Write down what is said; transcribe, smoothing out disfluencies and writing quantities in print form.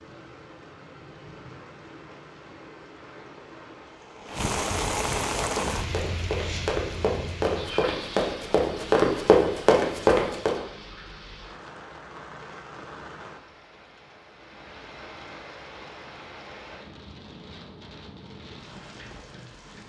(no speech)